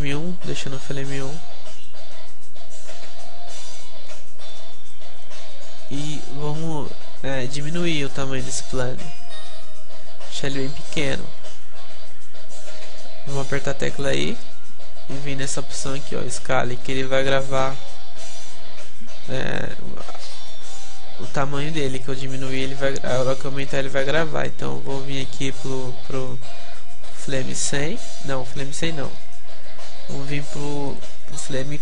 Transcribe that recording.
M1, deixando a fila M1. E vamos diminuir o tamanho desse plano. Deixar ele bem pequeno. Vamos apertar a tecla aí e vir nessa opção aqui, ó, escala, que ele vai gravar o tamanho dele, que eu diminuir, ele vai, a hora que eu aumentar ele vai gravar. Então eu vou vir aqui pro Flame 100, não, Flame 100 não, vamos vir pro Flame